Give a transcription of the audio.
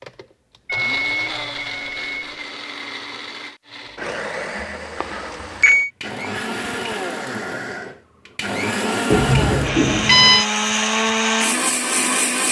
(no speech)